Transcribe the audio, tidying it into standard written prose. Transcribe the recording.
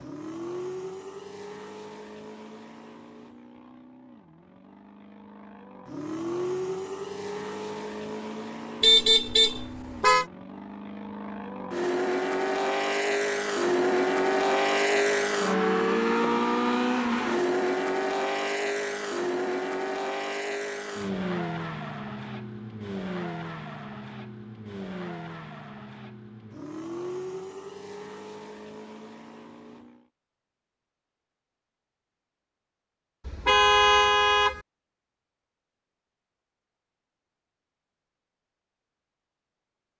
(no speech)